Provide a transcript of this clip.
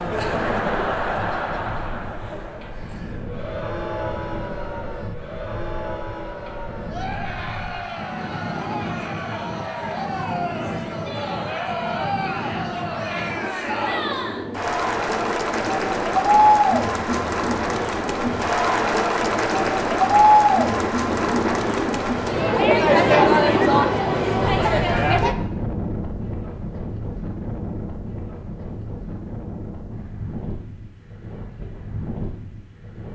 (no speech)